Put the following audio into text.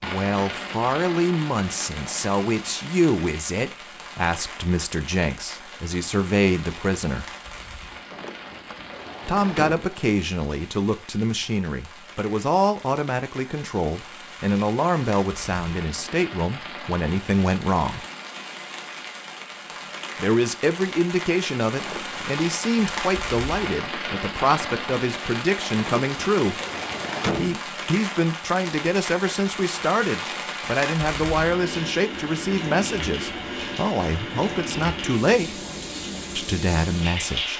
"Well, Farley Munson, so it's you, is it?" asked Mr. Jenks, as he surveyed the prisoner. Tom got up occasionally to look to the machinery, but it was all automatically controlled, and an alarm bell would sound in his stateroom when anything went wrong. There is every indication of it, and he seemed quite delighted at the prospect of his prediction coming true. He's been trying to get us ever since we started, but I didn't have the wireless in shape to receive messages. Oh, I hope it's not too late. To Dad a message.